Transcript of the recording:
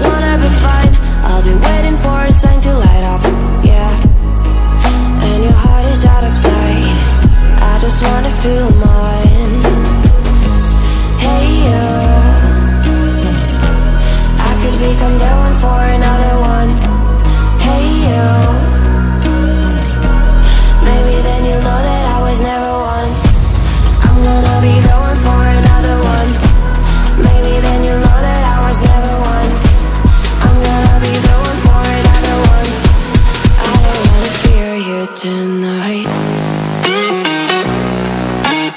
Gonna be fine, I'll be waiting for a sign to light up, yeah. And your heart is out of sight, I just wanna feel mine. Hey you, I could become the one for another one. Hey you, maybe then you'll know that I was never one. I'm gonna be the one for another one. Maybe then you'll know that I was never one. I'm gonna be the one for another one. I don't wanna fear you tonight.